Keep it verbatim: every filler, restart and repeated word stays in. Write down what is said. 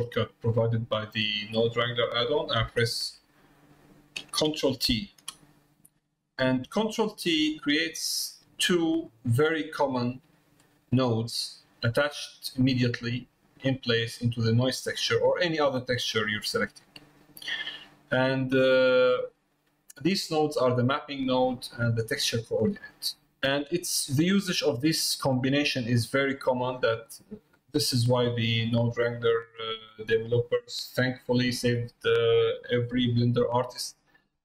shortcut provided by the Node Wrangler add-on, I press Control T. And Control T creates two very common nodes attached immediately in place into the noise texture or any other texture you're selecting. And uh, these nodes are the mapping node and the texture coordinate. And it's the usage of this combination is very common. That this is why the Node Wrangler uh, developers thankfully saved uh, every Blender artist